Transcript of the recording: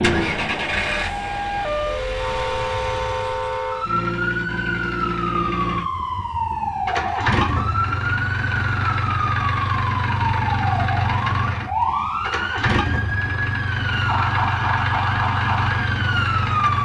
(no speech)